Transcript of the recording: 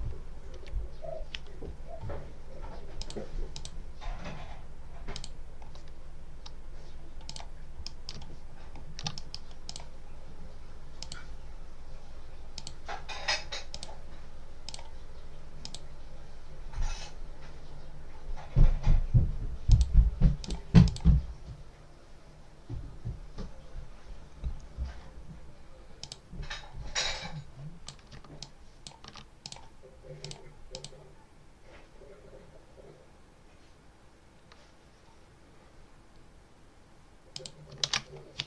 (no speech)